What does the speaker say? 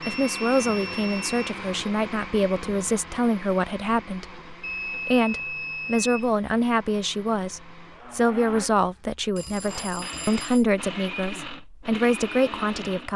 If Miss Rosalie came in search of her, she might not be able to resist telling her what had happened. And, miserable and unhappy as she was, Sylvia resolved that she would never tell. Owned hundreds of Negroes, and raised a great quantity of